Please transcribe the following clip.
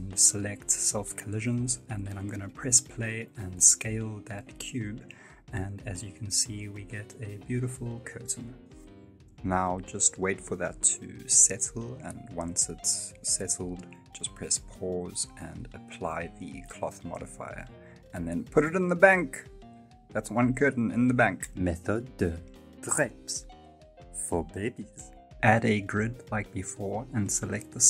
select self collisions, and then I'm going to press play and scale that cube, and as you can see we get a beautiful curtain. Now just wait for that to settle, and once it's settled just press pause and apply the cloth modifier and then put it in the bank. That's one curtain in the bank. Method 2. Drapes for babies. Add a grid like before and select the